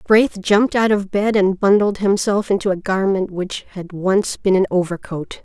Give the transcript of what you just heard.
Braith jumped out of bed and bundled himself into a garment which had once been an overcoat.